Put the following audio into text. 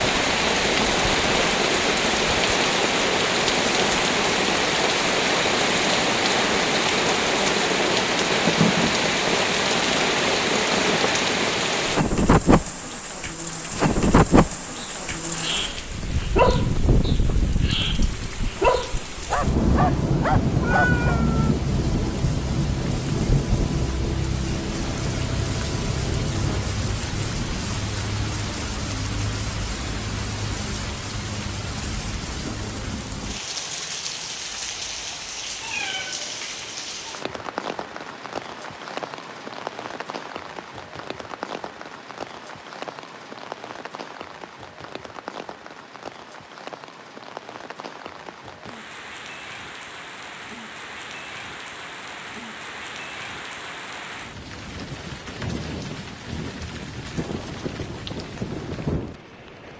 (no speech)